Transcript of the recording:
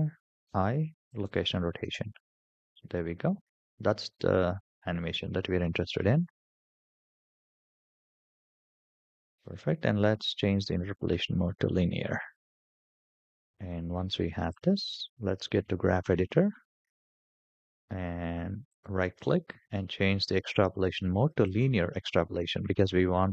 I location rotation. So there we go. That's the animation that we're interested in. Perfect. And let's change the interpolation mode to linear. And once we have this, let's get to Graph Editor and right click and change the extrapolation mode to linear extrapolation, because we want